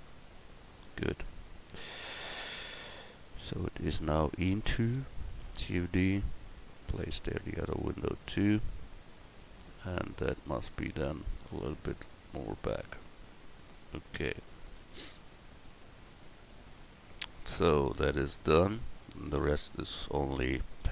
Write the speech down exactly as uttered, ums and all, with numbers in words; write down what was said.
Good. So it is now into G U D. Place there the other window too, and that must be then a little bit more back. Okay. So that is done. The rest is only